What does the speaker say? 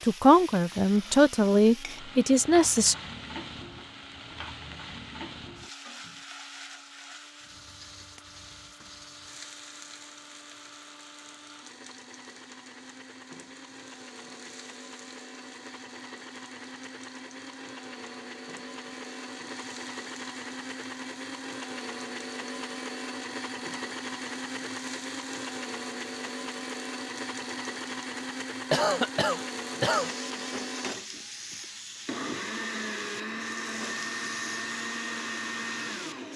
To conquer them totally, it is necessary.